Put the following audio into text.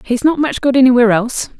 He's not much good anywhere else.